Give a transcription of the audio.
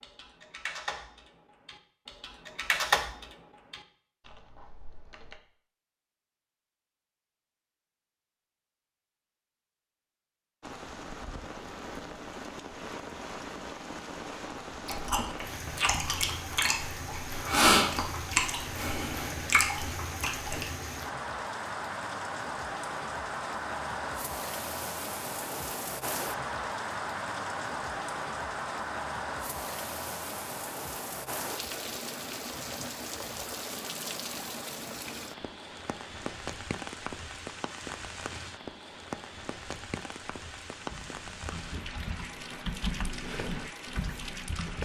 (no speech)